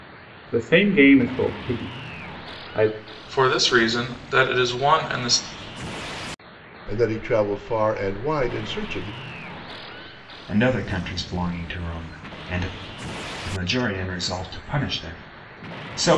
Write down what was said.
The same game is called Piggy. For this reason, that it is one and the same. And that he traveled far and wide in search of you. And other countries belonging to Rome, and the Majorian resolved to punish them. So